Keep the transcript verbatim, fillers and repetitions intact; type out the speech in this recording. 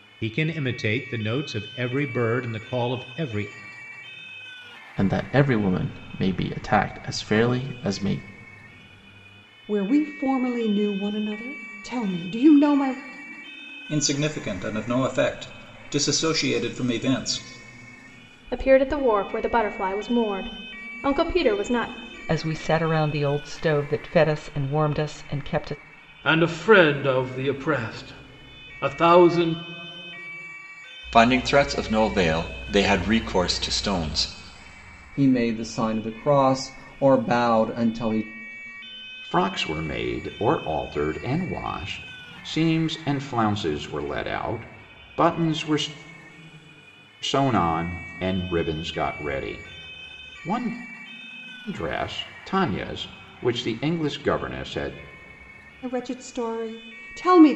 He can imitate the notes of every bird and the call of every, and that every woman may be attacked as fairly as me. Where we formerly knew one another, tell me, do you know my... Insignificant and of no effect, disassociated from events. Appeared at the wharf where the Butterfly was moored. Uncle Peter was not. As we sat around the old stove that fed us and warmed us and kept us. And a friend of the oppressed. A thousand... Finding threats of no avail, they had recourse to stones. He made the sign of the cross, or bowed until he... Frocks were made, or altered, and washed. Seams and flounces were let out. Buttons were sewn on, and ribbons got ready. One dress, Tanya's, which the English governess had... A wretched story. Tell me...